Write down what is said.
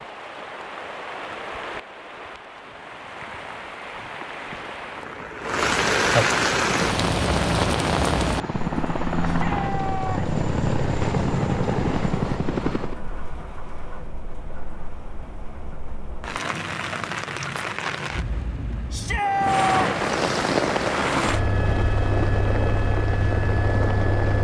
(no speech)